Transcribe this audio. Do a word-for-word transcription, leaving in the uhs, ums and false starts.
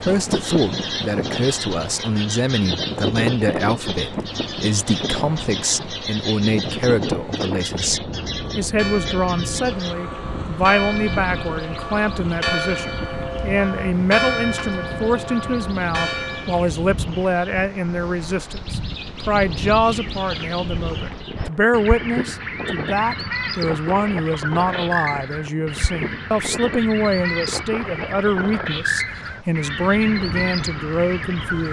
First thought that occurs to us on examining the Landa alphabet is the complex and ornate character of the letters. His head was drawn suddenly, violently backward, and clamped in that position, and a metal instrument forced into his mouth while his lips bled in their resistance, pried jaws apart and held them open. To bear witness to that, there is one who is not alive, as you have seen, slipping away into a state of utter weakness, and his brain began to grow confused.